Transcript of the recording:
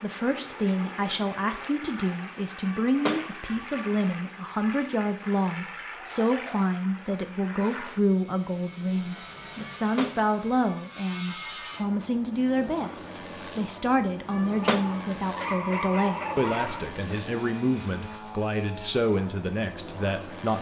The first thing I shall ask you to do is to bring me a piece of linen 100 yards long, so fine that it will go through a gold ring." The sons bowed low, and, promising to do their best, they started on their journey without further delay. Elastic, and his every movement glided so into the next that not